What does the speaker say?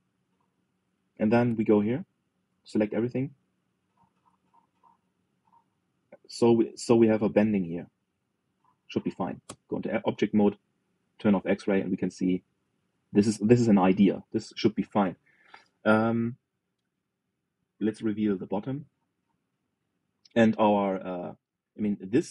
And then we go here, select everything. So we have a bending here. Should be fine. Go into object mode, turn off X-ray, and we can see this is an idea. This should be fine. Let's reveal the bottom. And our, this